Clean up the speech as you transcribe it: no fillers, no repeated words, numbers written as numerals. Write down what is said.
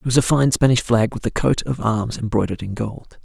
It was a fine Spanish flag with the coat of arms embroidered in gold.